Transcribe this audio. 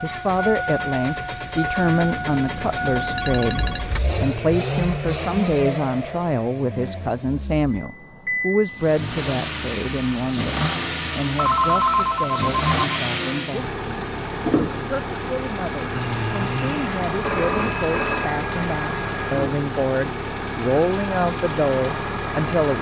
His father at length determined on the cutler's trade and placed him for some days on trial with his cousin Samuel, who was bred to that trade in London and had just established himself in Boston. Perfect little mother, and soon had his ribbon coat fastened on the folding board, rolling out the dough until it